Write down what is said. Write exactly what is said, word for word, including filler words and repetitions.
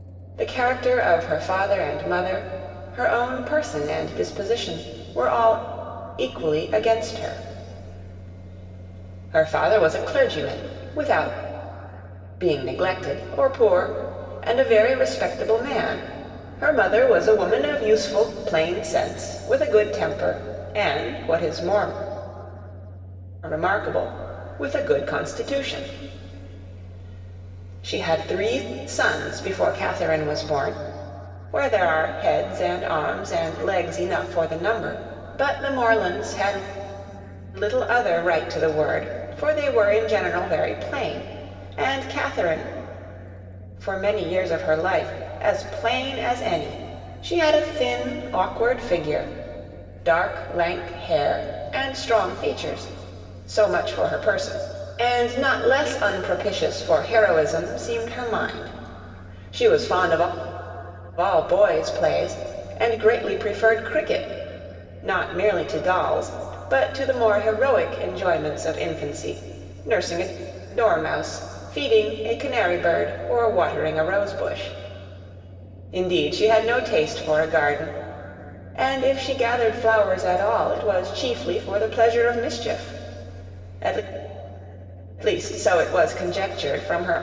The character of her father and mother, her own person and disposition, were all equally against her. Her father was a clergyman, without being neglected or poor, and a very respectable man. Her mother was a woman of useful, plain sense, with a good temper, and, what is more remarkable, with a good constitution. She had three sons before Catherine was born, where there are heads and arms and legs enough for the number, but the Morlands had little other right to the word, for they were in general very plain, and Catherine, for many years of her life, as plain as any. She had a thin, awkward figure, dark, lank hair, and strong features. So much for her person. And not less unpropitious for heroism seemed her mind. She was fond of all, of all boys' plays, and greatly preferred cricket, not merely to dolls, but to the more heroic enjoyments of infancy, nursing a dormouse, feeding a canary bird, or watering a rose bush. Indeed, she had no taste for a garden, and if she gathered flowers at all, it was chiefly for the pleasure of mischief. At least so it was conjectured from her